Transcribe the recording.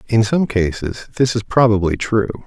In some cases, this is probably true.